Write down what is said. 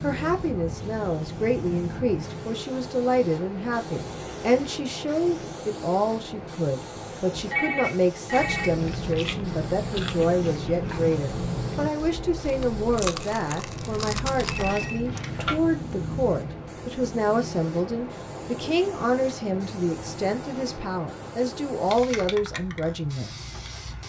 Her happiness now was greatly increased, for she was delighted and happy, and she showed it all she could. But she could not make such demonstration but that her joy was yet greater. But I wish to say no more of that, for my heart draws me toward the court, which was now assembled, and the king honors him to the extent of his power, as do all the others ungrudgingly.